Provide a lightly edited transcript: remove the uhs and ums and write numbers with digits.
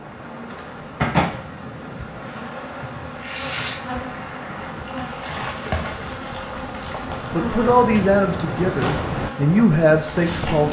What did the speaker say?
But put all these atoms together and you have St. Paul's